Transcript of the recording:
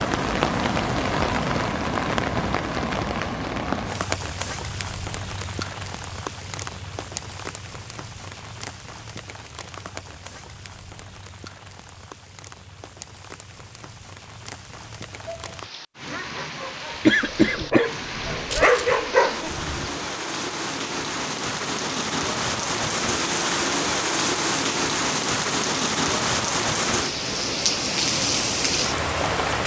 (no speech)